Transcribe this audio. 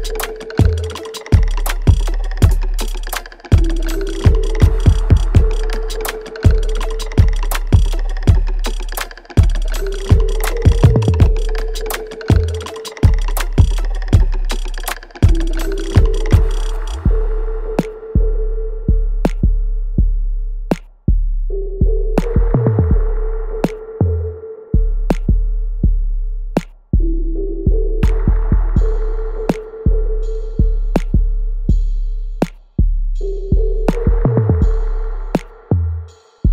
(no speech)